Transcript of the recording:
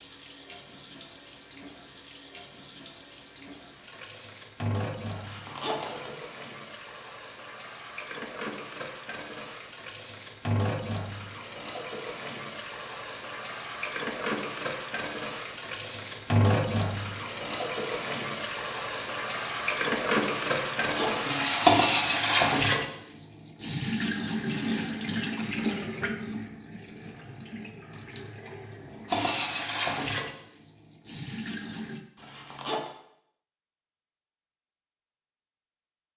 (no speech)